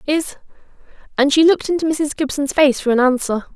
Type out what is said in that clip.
And she looked into Mrs. Gibson's face for an answer.